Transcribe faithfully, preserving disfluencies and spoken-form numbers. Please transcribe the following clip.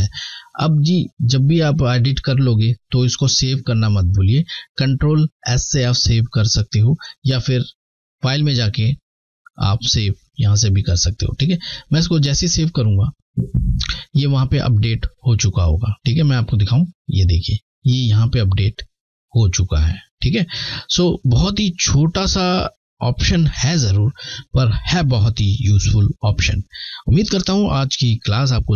है। अब जी जब भी आप एडिट कर लोगे तो इसको सेव करना मत भूलिए, कंट्रोल एस से आप सेव कर सकते हो या फिर फाइल में जाके आप सेव यहाँ से भी कर सकते हो। ठीक है, मैं इसको जैसे सेव करूंगा ये वहां पे अपडेट हो चुका होगा। ठीक है, मैं आपको दिखाऊं, ये देखिए ये यहाँ पे अपडेट हो चुका है। ठीक है, सो बहुत ही छोटा सा ऑप्शन है जरूर, पर है बहुत ही यूजफुल ऑप्शन। उम्मीद करता हूं आज की क्लास आपको